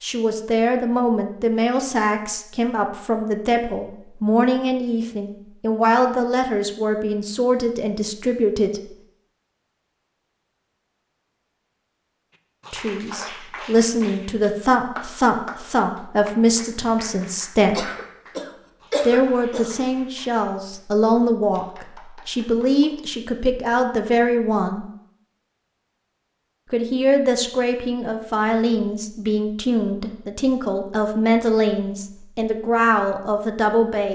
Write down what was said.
She was there the moment the mail sacks came up from the depot, morning and evening, and while the letters were being sorted and distributed. Trees, listening to the thump, thump, thump of Mr. Thompson's stamp. There were the same shells along the walk. She believed she could pick out the very one. Could hear the scraping of violins being tuned, the tinkle of mandolins, and the growl of the double bass.